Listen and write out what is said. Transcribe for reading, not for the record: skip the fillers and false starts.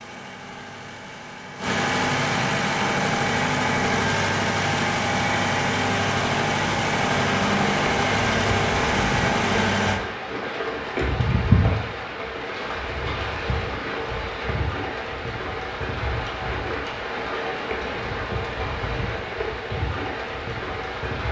(no speech)